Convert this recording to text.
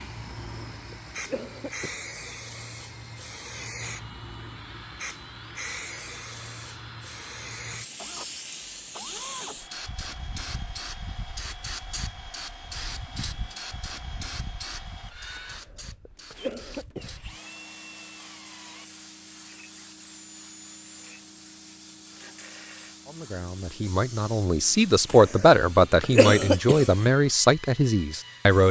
On the ground that he might not only see the sport the better, but that he might enjoy the merry sight at his ease. I rode